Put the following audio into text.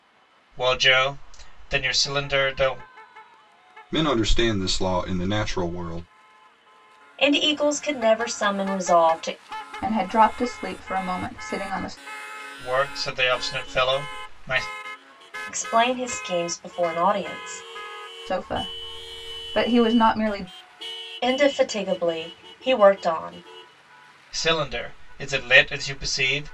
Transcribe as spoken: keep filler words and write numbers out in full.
Well, Joe, then your cylinder don't... Men understand this law in the natural world. And Eagles could never summon resolve to... And had dropped asleep for a moment, sitting on the... Work, said the obstinate fellow. My... Explain his schemes before an audience. Sofa. But he was not merely... Indefatigably, he worked on. Cylinder, is it lit as you perceive?